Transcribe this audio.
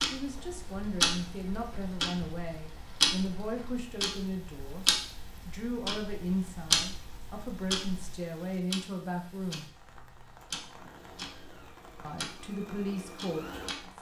He was just wondering if he had not better run away, when the boy pushed open a door, drew Oliver inside, up a broken stairway and into a back room. To the police court.